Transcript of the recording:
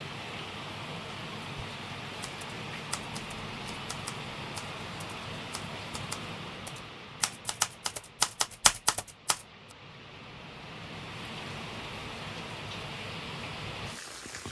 (no speech)